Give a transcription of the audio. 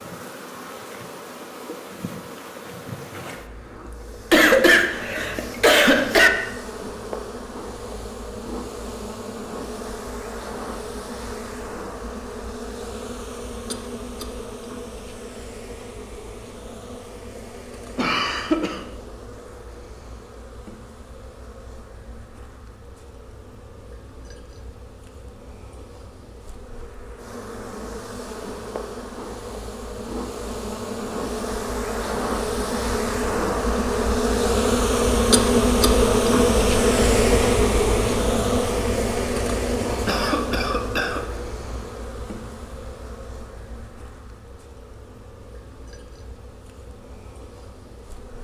(no speech)